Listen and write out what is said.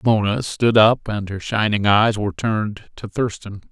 Mona stood up, and her shining eyes were turned to Thurston.